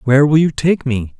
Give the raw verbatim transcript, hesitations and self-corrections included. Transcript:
Where will you take me?